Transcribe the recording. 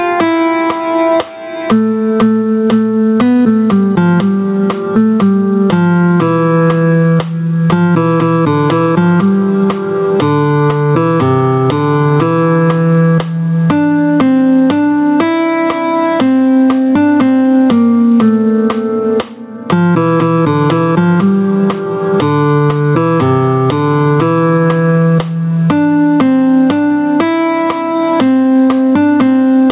(no speech)